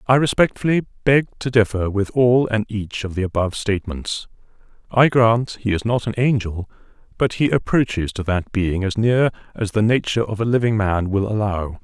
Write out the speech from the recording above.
I respectfully beg to differ with all and each of the above statements. I grant he is not an angel, but he approaches to that being as near as the nature of a living man will allow.